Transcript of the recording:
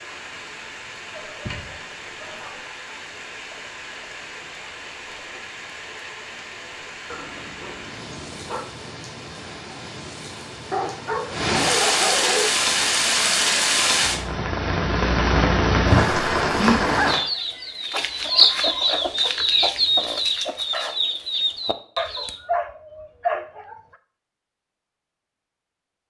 (no speech)